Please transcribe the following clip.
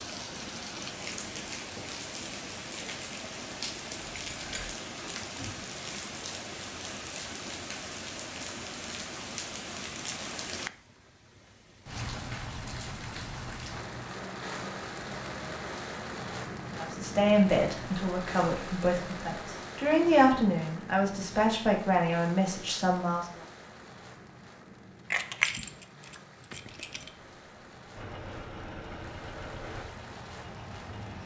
Stay in bed until recovered from both complaints. During the afternoon, I was dispatched by Granny on a message some miles away.